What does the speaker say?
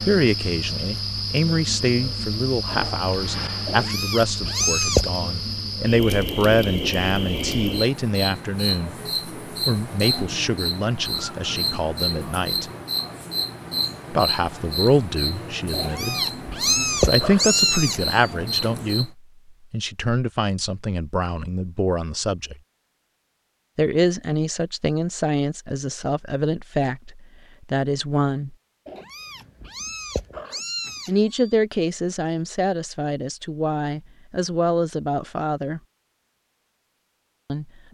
Very occasionally, Amory stayed for little half hours after the rest of the court had gone, and they would have bread and jam and tea late in the afternoon, or maple sugar lunches, as she called them, at night. About half the world do, she admitted. But I think that's a pretty good average, don't you? And she turned to find something in Browning that bore on the subject. There is any such thing in science as a self-evident fact. That is one. In each of their cases, I am satisfied as to why, as well as about Father.